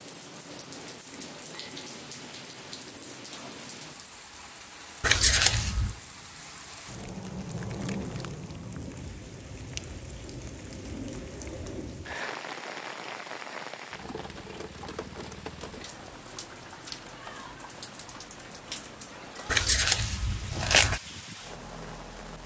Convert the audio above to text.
(no speech)